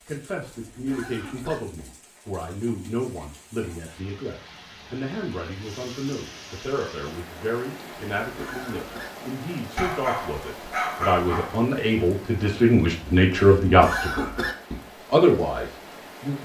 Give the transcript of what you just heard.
confessed his communication puzzled me, for I knew no one living at the address, and the handwriting was unfamiliar. The thoroughfare was very inadequately lit. Indeed, so dark was it that I was unable to distinguish the nature of the obstacle. Otherwise,